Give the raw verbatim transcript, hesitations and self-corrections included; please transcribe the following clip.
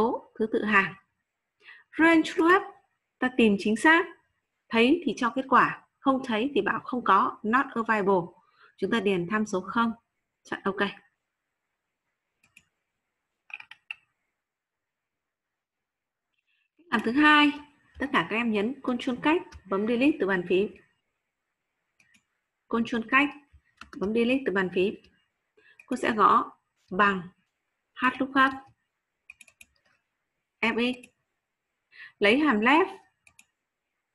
thứ tự hàng. Range web, ta tìm chính xác, thấy thì cho kết quả, không thấy thì bảo không có, not available. Chúng ta điền tham số không, chọn OK. Cách làm thứ hai, tất cả các em nhấn Control cách, bấm Delete từ bàn phím. Control cách, bấm Delete từ bàn phím. Cô sẽ gõ bằng HLOOKUP ép ích, lấy hàm left